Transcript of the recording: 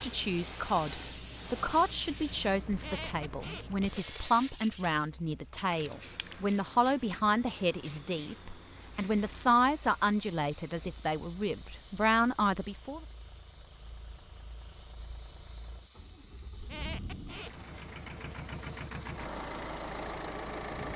to choose cod. The cod should be chosen for the table when it is plump and round near the tail, when the hollow behind the head is deep, and when the sides are undulated as if they were ribbed. Brown either before